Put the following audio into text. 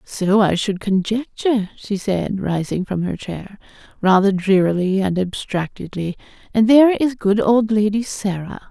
"So I should conjecture," she said, rising from her chair, rather drearily and abstractedly, "and there is good old Lady Sarah.